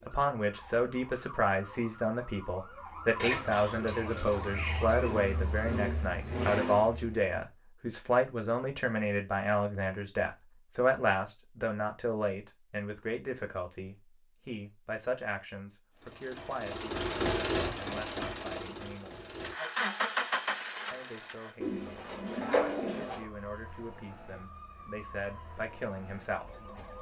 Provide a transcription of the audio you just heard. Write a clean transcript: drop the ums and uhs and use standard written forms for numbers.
Upon which so deep a surprise seized on the people, that 8,000 of his opposers fled away the very next night out of all Judea, whose flight was only terminated by Alexander's death. So at last, though not till late, and with great difficulty, he, by such actions, procured quiet to the city and left off fighting any more. Why they so hated him, and what he should do in order to appease them, they said, by killing himself.